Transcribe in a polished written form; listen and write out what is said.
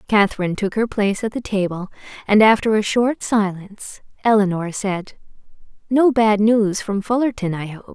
Catherine took her place at the table, and after a short silence, Eleanor said, "No bad news from Fullerton, I hope."